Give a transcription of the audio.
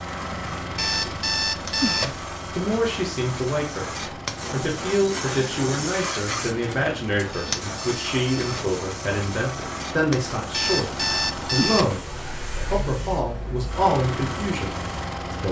The more she seemed to like her, and to feel as if she were nicer than the imaginary person which she and Clover had invented. Then they stopped short, and lo! up her fall was all in confusion.